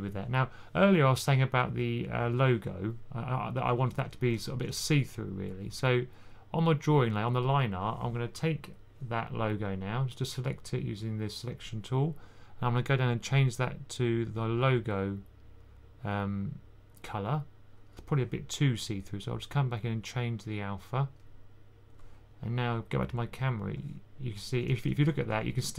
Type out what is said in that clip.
with that. Now, earlier I was saying about the logo that I wanted that to be sort of a bit see-through, really. So on my drawing layer, on the line art, I'm going to take that logo now, just select it using the selection tool, and I'm going to go down and change that to the logo colour. It's probably a bit too see-through, so I'll just come back in and change the alpha. And now go back to my camera. You can see, if you look at that, you can still